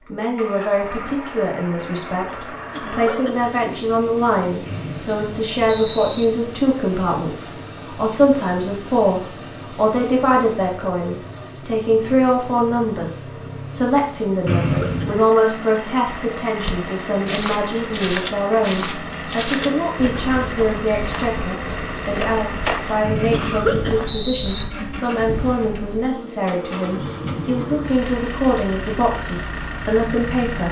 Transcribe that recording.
Many were very particular in this respect, placing their ventures on the line so as to share the fortunes of 2 compartments, or sometimes of 4, or they divided their coins, taking 3 or 4 numbers, selecting the numbers with almost grotesque attention to some imagined mean of their own, as he could not be Chancellor of the Exchequer, and as, by the nature of his disposition, some employment was necessary to him, he was looking to the cording of the boxes, and up in paper,